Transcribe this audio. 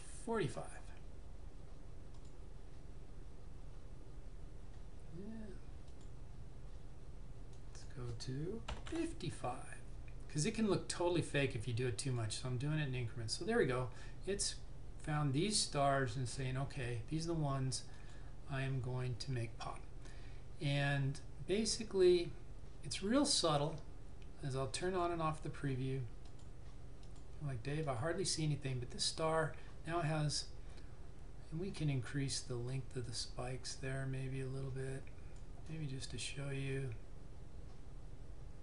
45. Yeah. Let's go to 55. Because it can look totally fake if you do it too much, so I'm doing it in increments. So there we go. It's found these stars and saying, okay, these are the ones I am going to make pop. And basically, it's real subtle. As I'll turn on and off the preview. I'm like, Dave, I hardly see anything, but this star now has, and we can increase the length of the spikes there maybe a little bit, maybe just to show you.